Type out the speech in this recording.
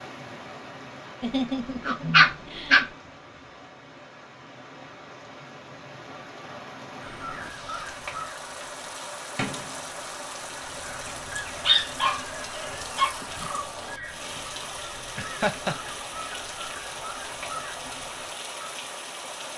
(no speech)